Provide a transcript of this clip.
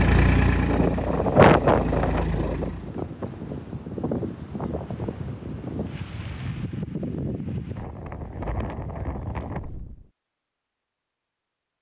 (no speech)